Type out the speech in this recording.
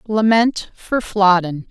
Lament for Flodden.